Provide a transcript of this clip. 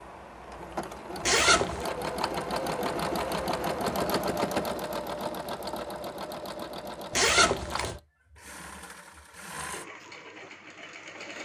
(no speech)